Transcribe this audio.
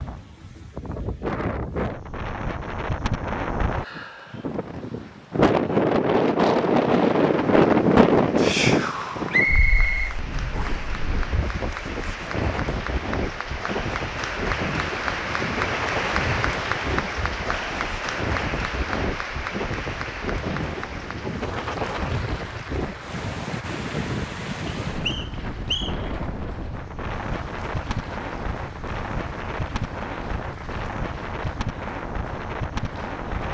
(no speech)